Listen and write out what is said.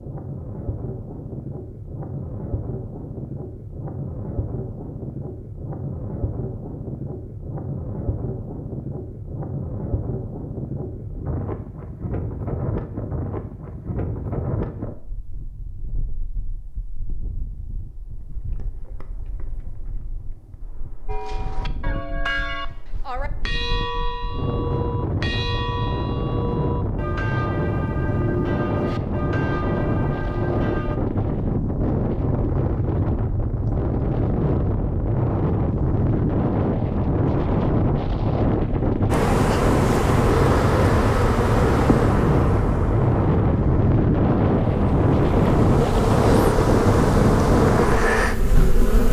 (no speech)